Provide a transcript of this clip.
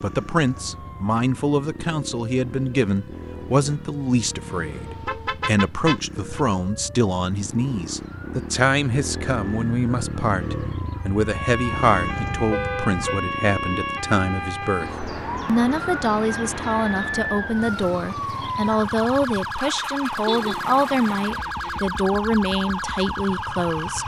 But the prince, mindful of the counsel he had been given, wasn't the least afraid, and approached the throne still on his knees. "The time has come when we must part," and with a heavy heart he told the prince what had happened at the time of his birth. None of the dollies was tall enough to open the door, and although they pushed and pulled with all their might, the door remained tightly closed.